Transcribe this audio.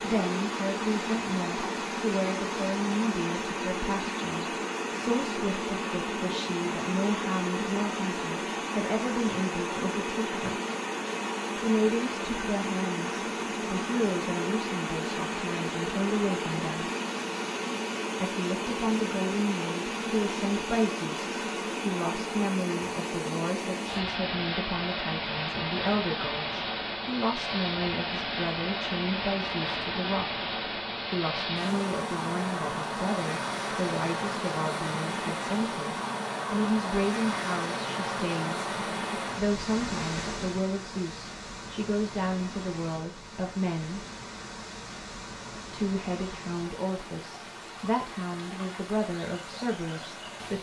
Then Hercules went north to where the fair Medea took her pasture. So swift of foot was she that no hand nor hunter had ever been able to overtake her. The maidens took their hands, the heroes unloosened their soft hands and turned away from them. As he looked upon the golden maid who was sent by Zeus, he lost memory of the wars that Zeus had made upon the Titans and the elder gods. He lost memory of his brother chained by Zeus to the rock. He lost memory of the warning that his brother, the wisest of all beings, had sent her, and in his brazen house she stays, though sometimes, at the will of Zeus, she goes down into the world of men. Two-headed hound Orpheus. That hound was the brother of Cerberus,